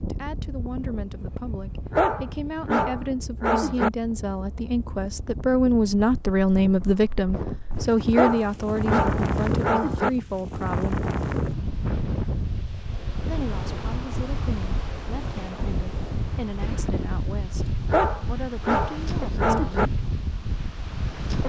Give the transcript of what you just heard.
To add to the wonderment of the public, it came out in the evidence of Lucien Denzel at the inquest that Berwin was not the real name of the victim, so here the authorities were confronted with a threefold problem. Then he lost part of his little finger, left-hand finger, in an accident out west. What other proof do you want, Miss Alma?